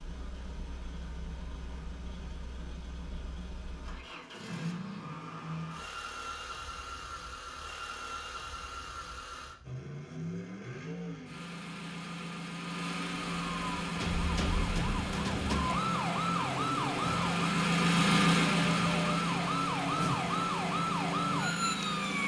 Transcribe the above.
(no speech)